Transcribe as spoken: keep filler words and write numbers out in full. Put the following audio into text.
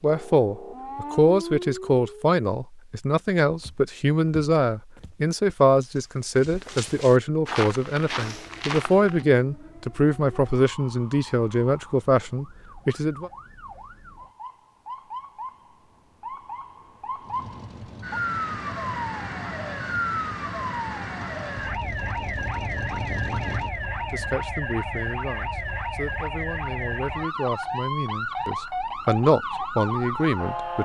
Wherefore, the cause which is called final is nothing else but human desire, insofar as it is considered as the original cause of anything. But before I begin to prove my propositions in detailed geometrical fashion, it is advised to sketch them briefly in advance, so that everyone may more readily grasp my meaning, and not on the agreement